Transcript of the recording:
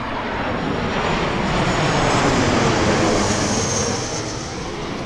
(no speech)